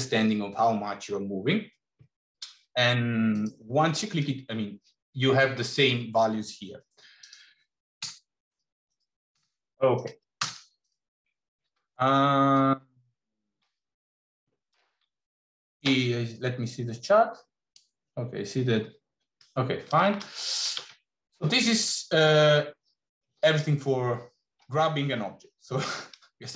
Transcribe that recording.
understanding of how much you're moving. And once you click it, I mean, you have the same values here. Okay. Let me see the chart. Okay, see that. Okay, fine. So this is everything for grabbing an object. So